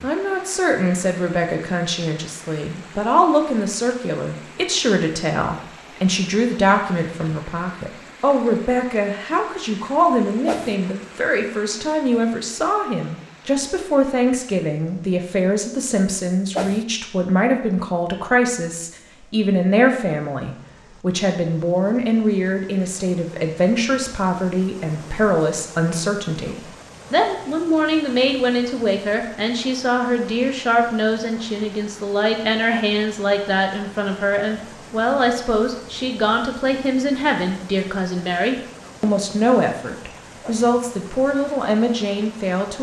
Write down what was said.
I'm not certain, said Rebecca conscientiously, but I'll look in the circular. It's sure to tell. And she drew the document from her pocket. Oh, Rebecca, how could you call him a nickname the very first time you ever saw him? Just before Thanksgiving, the affairs of the Simpsons reached what might have been called a crisis, even in their family, which had been born and reared in a state of adventurous poverty and perilous uncertainty. Then, one morning, the maid went in to wake her, and she saw her dear sharp nose and chin against the light, and her hands like that in front of her, and, well, I suppose she'd gone to play hymns in heaven, dear Cousin Mary. Almost no effort. Results that poor little Emma Jane failed to